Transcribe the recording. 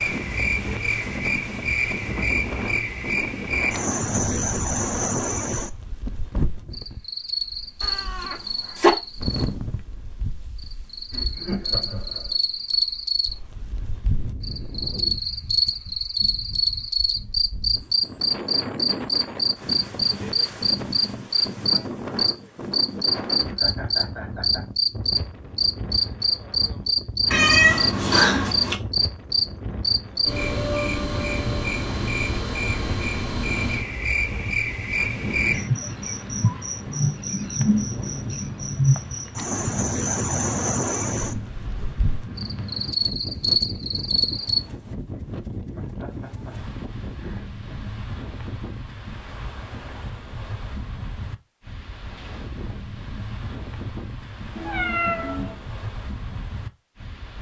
(no speech)